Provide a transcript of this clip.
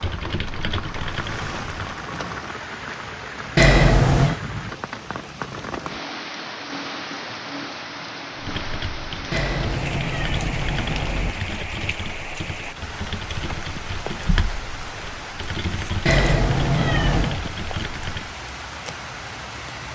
(no speech)